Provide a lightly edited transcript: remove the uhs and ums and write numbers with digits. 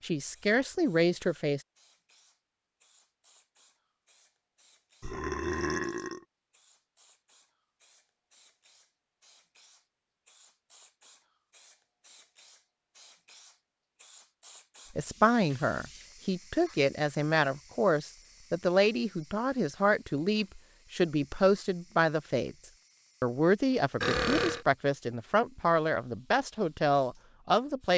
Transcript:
She scarcely raised her face. Espying her, he took it as a matter of course that the lady who taught his heart to leap should be posted by the fates, worthy of a gratuitous breakfast in the front parlor of the best hotel of the place.